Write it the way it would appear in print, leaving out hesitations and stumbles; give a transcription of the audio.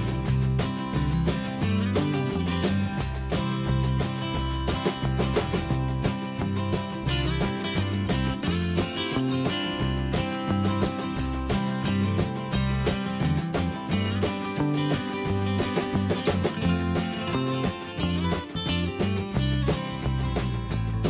(no speech)